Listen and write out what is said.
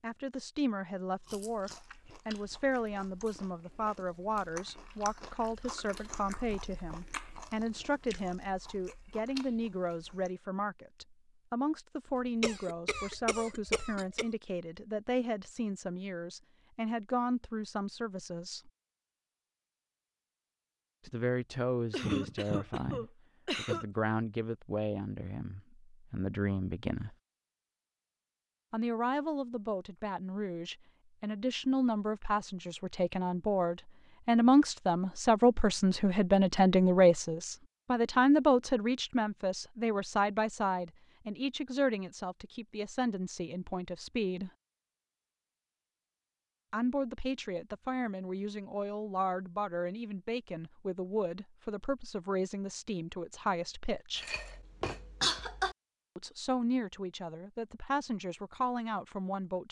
After the steamer had left the wharf, and was fairly on the bosom of the Father of Waters, Walker called his servant Pompey to him, and instructed him as to getting the negroes ready for market. Amongst the 40 negroes were several whose appearance indicated that they had seen some years, and had gone through some services. To the very toes he was terrified, because the ground giveth way under him, and the dream beginneth. On the arrival of the boat at Baton Rouge, an additional number of passengers were taken on board, and amongst them several persons who had been attending the races. By the time the boats had reached Memphis, they were side by side, and each exerting itself to keep the ascendancy in point of speed. On board the Patriot, the firemen were using oil, lard, butter, and even bacon with the wood for the purpose of raising the steam to its highest pitch. So near to each other that the passengers were calling out from one boat